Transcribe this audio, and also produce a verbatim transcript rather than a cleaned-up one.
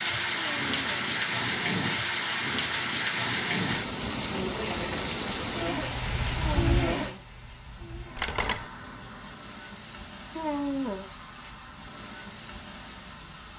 (no speech)